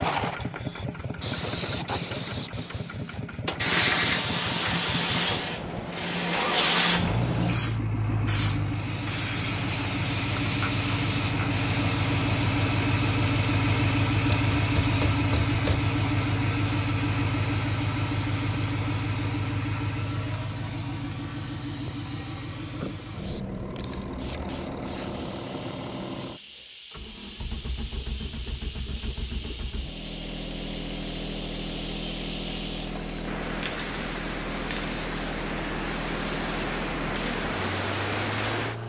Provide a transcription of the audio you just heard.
(no speech)